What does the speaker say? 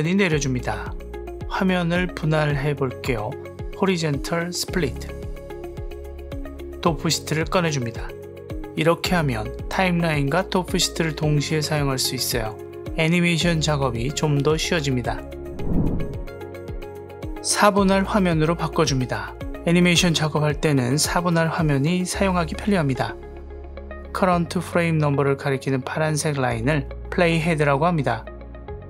내려줍니다. 화면을 분할해 볼게요. 호리젠털 스플리트. 토프시트를 꺼내줍니다. 이렇게 하면 타임라인과 토프시트를 동시에 사용할 수 있어요. 애니메이션 작업이 좀 더 쉬워집니다. 4분할 화면으로 바꿔줍니다. 애니메이션 작업할 때는 4분할 화면이 사용하기 편리합니다. 커런트 프레임 넘버를 가리키는 파란색 라인을 플레이 헤드라고 합니다.